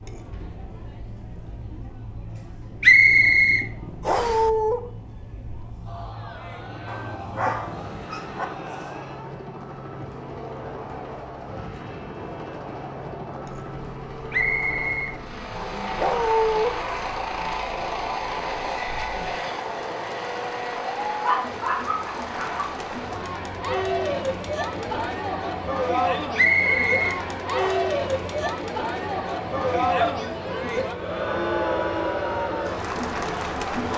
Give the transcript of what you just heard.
(no speech)